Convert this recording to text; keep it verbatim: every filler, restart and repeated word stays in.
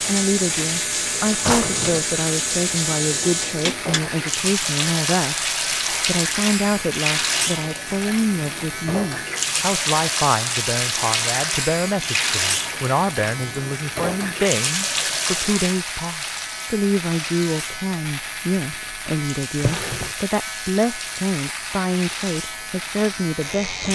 and eluded you. I thought at first that I was taken by your good traits and your education and all that, but I found out at last that I had fallen in love with you. How shall I find the Baron Conrad to bear a message to him, when our Baron has been looking for him in vain for two days past? Believe I do or can, yes, Alida dear, but that blessed saint, spying fate, has served me the best